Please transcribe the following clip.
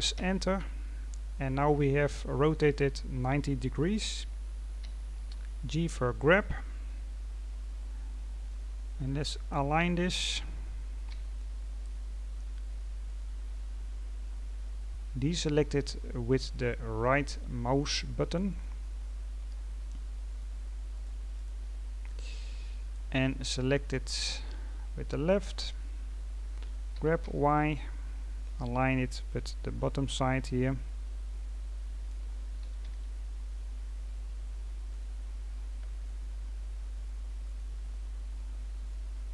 Press enter, and now we have rotated 90 degrees. G for grab, and let's align this. Deselect it with the right mouse button and select it with the left. Grab Y, align it with the bottom side here.